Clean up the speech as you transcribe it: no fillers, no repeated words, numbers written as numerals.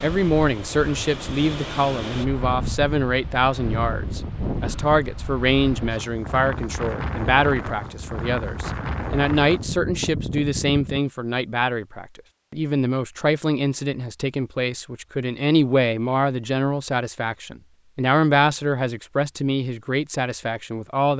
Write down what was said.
Every morning, certain ships leave the column and move off 7,000 or 8,000 yards as targets for range measuring, fire control, and battery practice for the others. And at night, certain ships do the same thing for night battery practice. Even the most trifling incident has taken place which could in any way mar the general satisfaction. And our ambassador has expressed to me his great satisfaction with all